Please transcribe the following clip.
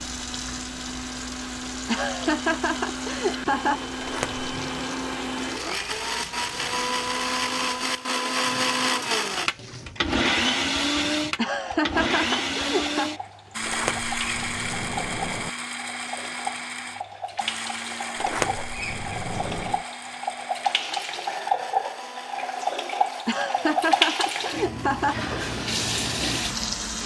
(no speech)